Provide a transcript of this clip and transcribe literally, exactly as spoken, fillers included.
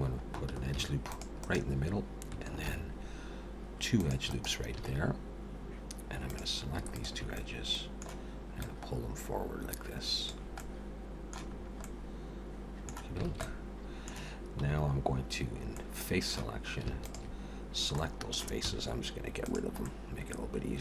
I'm going to put an edge loop right in the middle, and then two edge loops right there. And I'm going to select these two edges. I'm going to pull them forward like this. Okay. Now I'm going to, in face selection, select those faces. I'm just going to get rid of them, make it a little bit